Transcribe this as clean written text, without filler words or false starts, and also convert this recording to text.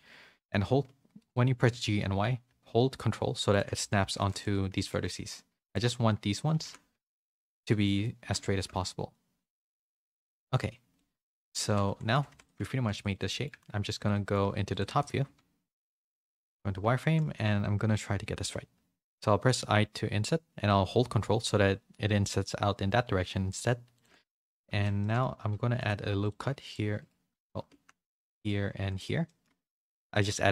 and hold, when you press G and Y, hold Control so that it snaps onto these vertices. I just want these ones to be as straight as possible. Okay, so now we pretty much made this shape. I'm just gonna go into the top view, go into wireframe, and I'm gonna try to get this right. So I'll press I to inset, and I'll hold Control so that it insets out in that direction instead. And now I'm gonna add a loop cut here, well, here and here. I just added